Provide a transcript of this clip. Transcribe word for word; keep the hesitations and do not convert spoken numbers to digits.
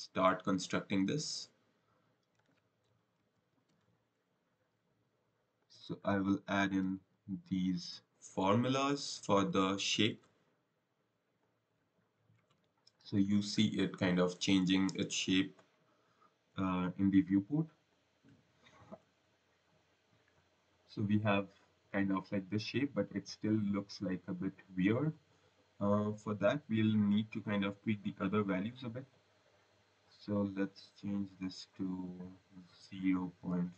start constructing this. So I will add in these formulas for the shape. So you see it kind of changing its shape uh, in the viewport. So we have kind of like this shape, but it still looks like a bit weird. Uh, for that, we'll need to kind of tweak the other values a bit. So let's change this to zero point